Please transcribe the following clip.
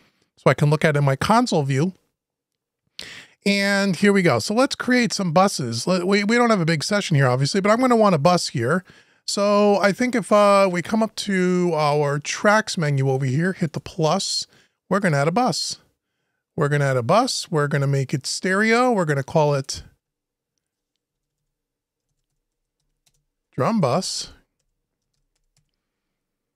So I can look at it in my console view. And here we go. So let's create some buses. We don't have a big session here, obviously, but I'm going to want a bus here. So I think if we come up to our tracks menu over here, hit the plus, we're going to add a bus. We're going to add a bus. We're going to make it stereo. We're going to call it drum bus.